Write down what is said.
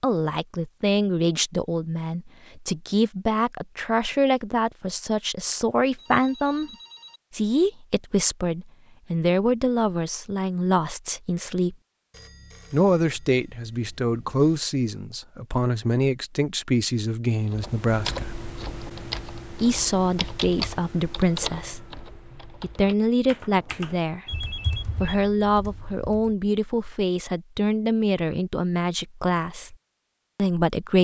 "A likely thing," raged the old man, "to give back a treasure like that for such a sorry phantom." "See!" it whispered, and there were the lovers lying lost in sleep. No other state has bestowed close seasons upon as many extinct species of game as Nebraska. He saw the face of the princess, eternally reflected there, for her love of her own beautiful face had turned the mirror into a magic glass. But a great